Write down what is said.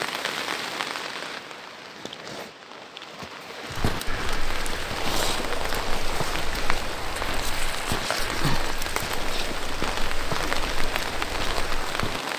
(no speech)